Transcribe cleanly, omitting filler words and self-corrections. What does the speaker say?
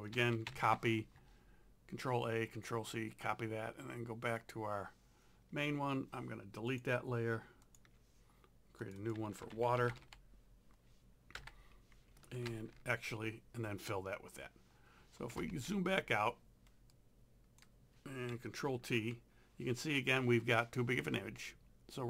Again, copy, Control A, Control C, copy that, and then go back to our main one. I'm going to delete that layer, create a new one for water, and then fill that with that. So if we zoom back out and Control T, you can see again we've got too big of an image. So